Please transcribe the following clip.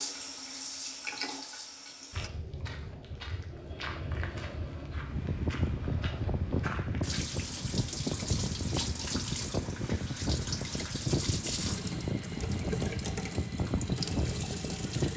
(no speech)